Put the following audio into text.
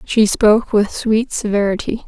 She spoke with sweet severity.